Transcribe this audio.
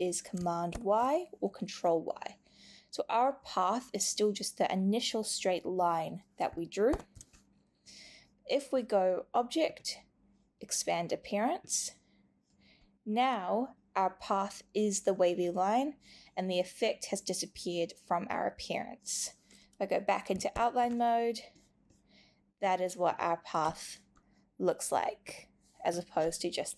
is Command Y or Control Y. So our path is still just the initial straight line that we drew. If we go Object, Expand Appearance, now our path is the wavy line and the effect has disappeared from our appearance. If I go back into outline mode, that is what our path looks like, as opposed to just